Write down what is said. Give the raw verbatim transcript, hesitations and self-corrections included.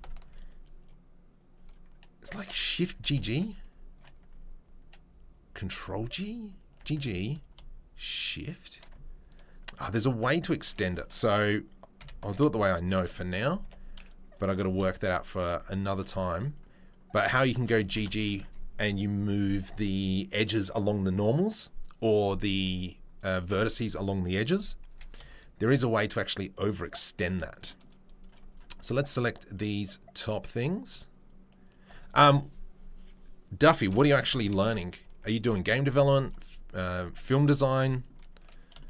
It's like Shift G G. Control G? G G. Shift. Oh, there's a way to extend it. So I'll do it the way I know for now. But I've got to work that out for another time. But how you can go G G and you move the edges along the normals or the uh, vertices along the edges. There is a way to actually overextend that. So let's select these top things. Um, Duffy, what are you actually learning? Are you doing game development, uh, film design?